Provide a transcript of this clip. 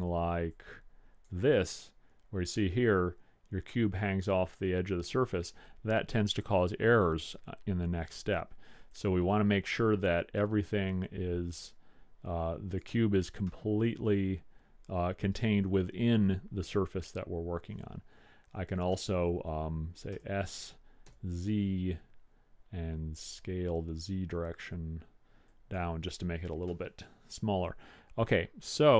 like this, where you see here your cube hangs off the edge of the surface, that tends to cause errors in the next step. So we want to make sure that everything is, the cube is completely contained within the surface that we're working on. I can also say S, Z, and scale the Z direction down just to make it a little bit smaller. Okay, so